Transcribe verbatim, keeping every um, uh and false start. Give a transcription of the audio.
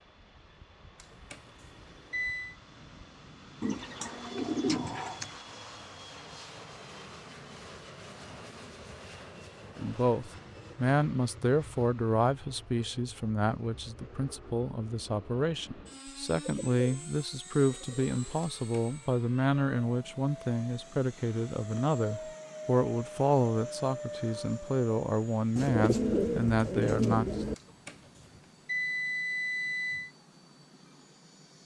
Both. Man must therefore derive his species from that which is the principle of this operation. Secondly, this is proved to be impossible by the manner in which one thing is predicated of another, for it would follow that Socrates and Plato are one man, and that they are not